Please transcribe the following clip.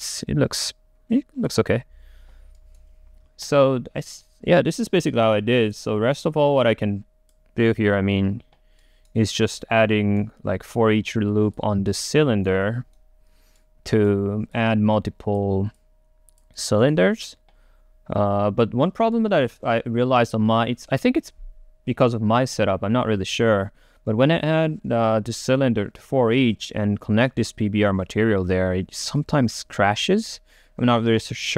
it looks okay. So yeah, this is basically how I did. So rest of all, what I can do here, I mean, is just adding like for each loop on the cylinder to add multiple cylinders. But one problem that I realized on I think it's because of my setup, I'm not really sure. But when I add the cylinder for each and connect this PBR material there, it sometimes crashes. I'm not really sure